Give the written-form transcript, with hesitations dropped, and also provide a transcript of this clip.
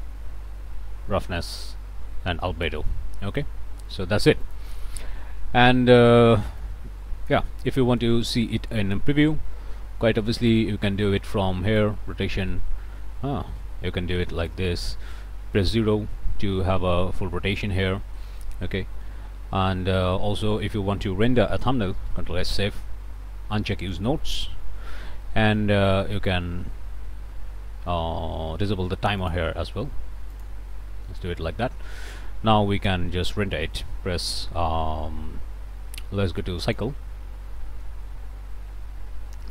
roughness and albedo. Okay, so that's it. And yeah, if you want to see it in a preview, quite obviously you can do it from here. Rotation, you can do it like this, press 0 to have a full rotation here. Okay, and also if you want to render a thumbnail, Ctrl S save, uncheck use notes, and you can disable the timer here as well. Let's do it like that. Now we can just render it. Press let's go to cycle,